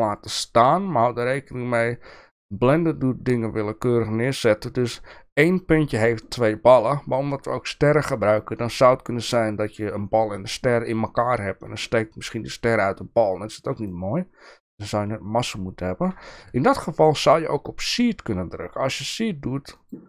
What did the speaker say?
laten staan, maar houd er rekening mee. Blender doet dingen willekeurig neerzetten, dus één puntje heeft 2 ballen, maar omdat we ook sterren gebruiken, dan zou het kunnen zijn dat je een bal en een ster in elkaar hebt en dan steekt misschien de ster uit de bal en dat is ook niet mooi. Dan zou je net massa moeten hebben. In dat geval zou je ook op Seed kunnen drukken. Als je Seed doet,